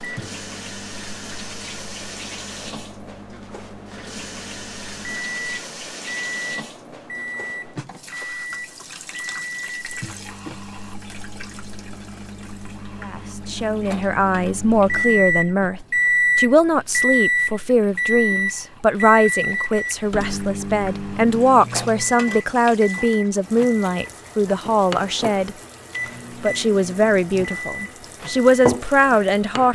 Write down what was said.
Shone in her eyes more clear than mirth. She will not sleep for fear of dreams, but rising quits her restless bed, and walks where some beclouded beams of moonlight through the hall are shed. But she was very beautiful. She was as proud and haughty